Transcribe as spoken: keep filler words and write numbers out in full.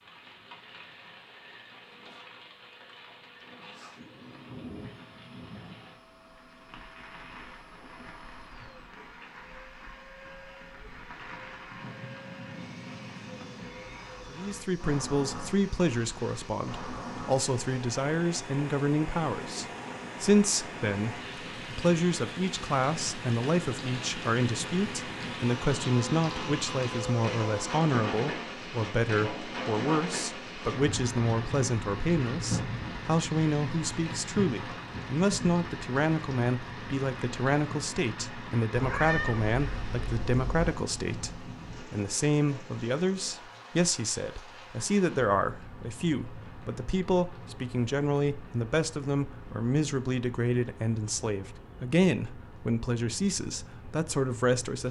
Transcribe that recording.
These three principles, three pleasures correspond, also three desires and governing powers. Since, then, the pleasures of each class and the life of each are in dispute, and the question is not which life is more or less honorable, or better or worse, but which is the more pleasant or painless, how shall we know who speaks truly? And must not the tyrannical man be like the tyrannical state, and the democratical man like the democratical state? And the same of the others? Yes, he said, I see that there are, a few, but the people, speaking generally, and the best of them, are miserably degraded and enslaved. Again, when pleasure ceases, that sort of rest or